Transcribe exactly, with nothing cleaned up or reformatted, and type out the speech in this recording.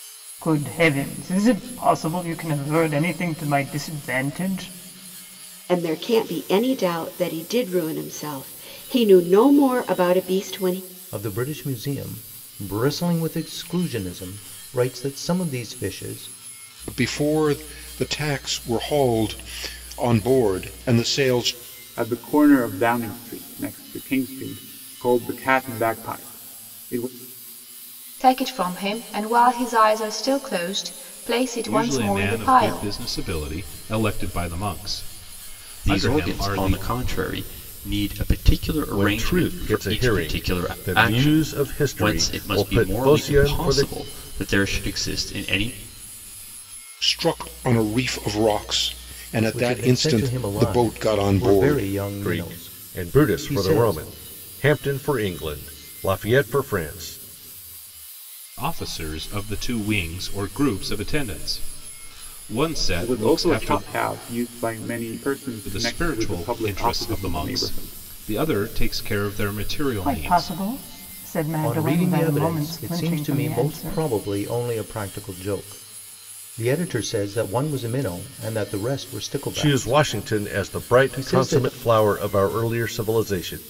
Good heavens, is it possible you can have heard anything to my disadvantage? And there can't be any doubt that he did ruin himself. He knew no more about a beast when he... Of the British Museum, bristling with exclusionism, writes that some of these fishes... Before the tacks were hauled on board and the sails... At the corner of Downing Street, next to King Street, called the Cat and Bagpipe. It was... Take it from him, and while his eyes are still closed, place it once more in the pile. Usually a man of good business ability, elected by the monks. These Under organs, on the contrary, need a particular arrangement for each particular the action, views of history whence it must be morally impossible the... that there should exist in any... Struck on a reef of rocks, and at that instant the boat got on board. Very young Greek, and Brutus for the Roman, Hampton for England, Lafayette for France. Officers of the two wings or groups of attendants. One set was also a top house used by many persons for the spiritual with the interests of the monks. The other takes care of their material Quite needs. Quite possible, said Magdalene. On reading the evidence, it seems to me most probably only a practical joke. The editor says that one was a minnow and that the rest were sticklebacks. She is Washington as the bright, consummate flower of our earlier civilization.